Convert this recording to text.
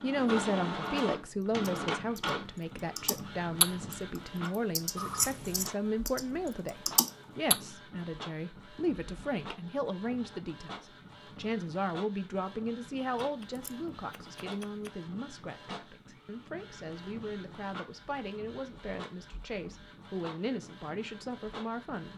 You know, he said Uncle Felix, who loaned us his houseboat to make that trip down the Mississippi to New Orleans, was expecting some important mail today. Yes, added Jerry. Leave it to Frank, and he'll arrange the details. Chances are we'll be dropping in to see how old Jesse Wilcox is getting on with his muskrat trappings. And Frank says we were in the crowd that was fighting, and it wasn't fair that Mr. Chase, who was an innocent party, should suffer from our fun.